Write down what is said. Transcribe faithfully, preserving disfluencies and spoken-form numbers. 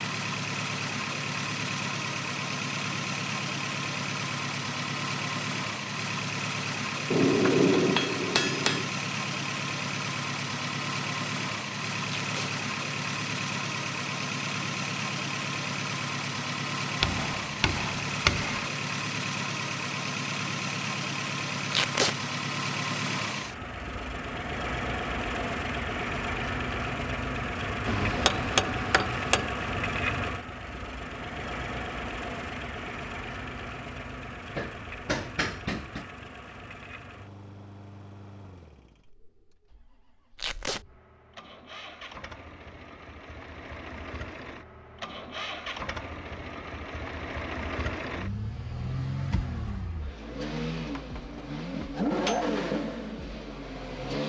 (no speech)